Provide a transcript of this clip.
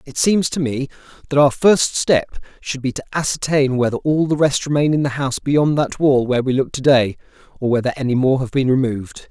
It seems to me that our first step should be to ascertain whether all the rest remain in the house beyond that wall where we look today, or whether any more have been removed.